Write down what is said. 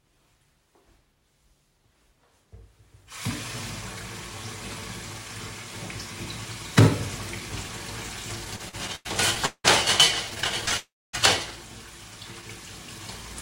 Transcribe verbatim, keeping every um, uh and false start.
(no speech)